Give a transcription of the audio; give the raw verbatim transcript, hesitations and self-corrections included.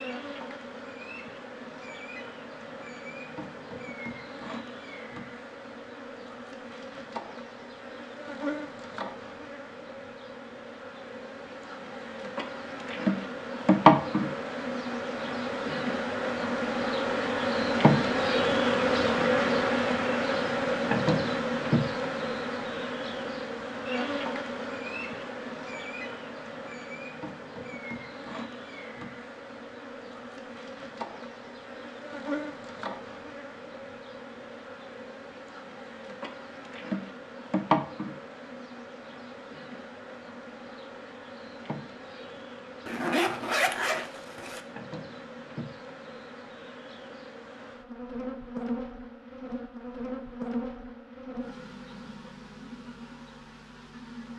(no speech)